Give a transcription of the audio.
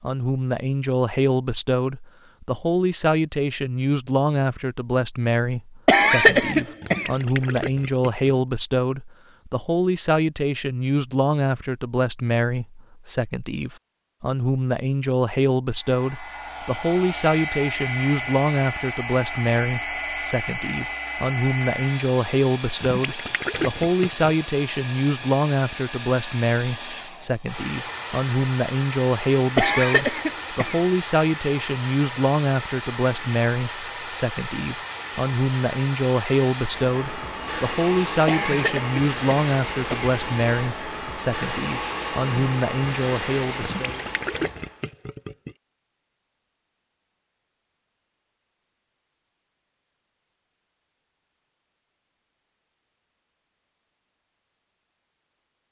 on whom the angel hail bestowed, the holy salutation used long after to blessed Mary, second Eve, on whom the angel hail bestowed, the holy salutation used long after to blessed Mary, second Eve, on whom the angel hail bestowed, the holy salutation used long after to blessed Mary, second Eve, on whom the angel hail bestowed, the holy salutation used long after to blessed Mary, second Eve, on whom the angel hail bestowed, the holy salutation used long after to blessed Mary, second Eve, on whom the angel hail bestowed, the holy salutation used long after to blessed Mary, second Eve, on whom the angel hail bestowed.